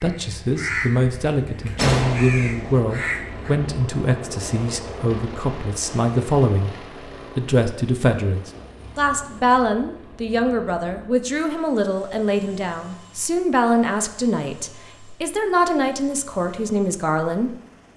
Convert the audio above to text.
Duchesses, the most delicate and charming women in the world, went into ecstasies over couplets like the following, addressed to the Federates. Last Balin, the younger brother, withdrew him a little and laid him down. Soon Balin asked a knight, "Is there not a knight in this court whose name is Garlon?"